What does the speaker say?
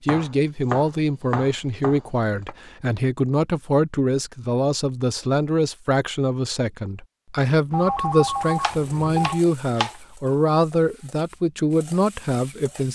Years gave him all the information he required, and he could not afford to risk the loss of the slenderest fraction of a second. "I have not the strength of mind you have, or rather that which you would not have if